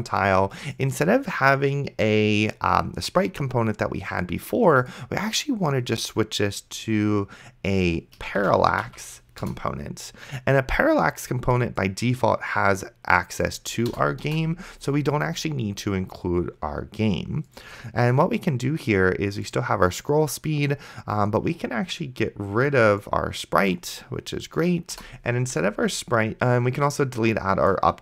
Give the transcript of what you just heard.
tile, instead of having a sprite component that we had before, we actually want to just switch this to a parallax component. And a parallax component by default has access to our game, so we don't actually need to include our game. And what we can do here is we still have our scroll speed, but we can actually get rid of our sprite, which is great. And instead of our sprite, we can also delete out our up